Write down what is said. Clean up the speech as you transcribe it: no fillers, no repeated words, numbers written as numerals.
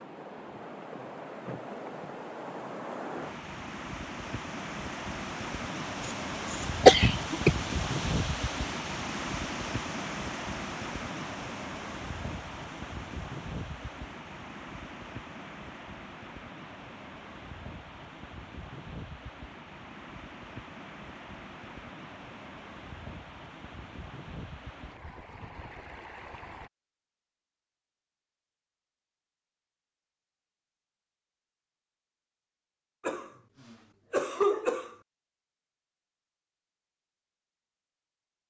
(no speech)